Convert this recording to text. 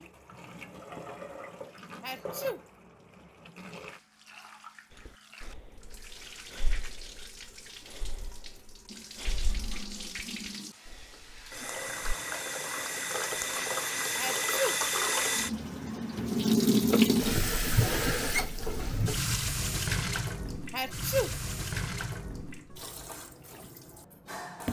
Achoo! Achoo!